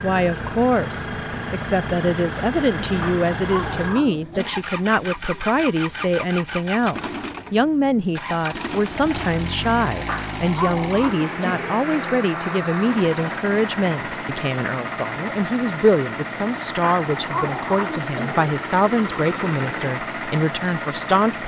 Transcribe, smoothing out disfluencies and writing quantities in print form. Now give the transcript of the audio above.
"Why, of course, except that it is evident to you as it is to me that she could not with propriety say anything else." Young men, he thought, were sometimes shy, and young ladies not always ready to give immediate encouragement. He became an earl's daughter, and he was brilliant with some star which had been accorded to him by his sovereign's grateful minister in return for staunch